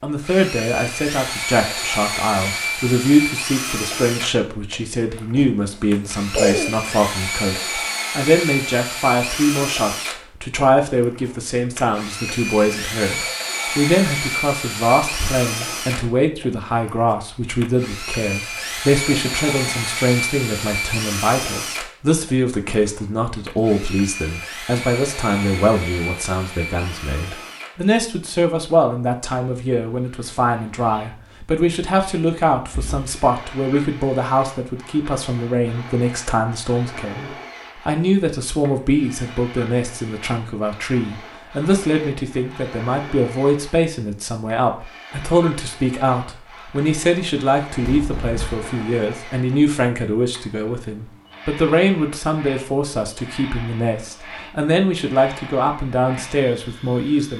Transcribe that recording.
On the third day I set out with Jack to Shark Isle, with a view to seek for the strange ship which he said he knew must be in some place not far from the coast. I then made Jack fire 3 more shots to try if they would give the same sound as the 2 boys had heard. We then had to cross a vast plain and to wade through the high grass, which we did with care, lest we should tread on some strange thing that might turn and bite us. This view of the case did not at all please them, as by this time they well knew what sounds their guns made. The nest would serve us well in that time of year when it was fine and dry, but we should have to look out for some spot where we could build a house that would keep us from the rain the next time the storms came. I knew that a swarm of bees had built their nests in the trunk of our tree, and this led me to think that there might be a void space in it somewhere up. I told him to speak out, when he said he should like to leave the place for a few years, and he knew Frank had a wish to go with him. But the rain would someday force us to keep in the nest, and then we should like to go up and down stairs with more ease than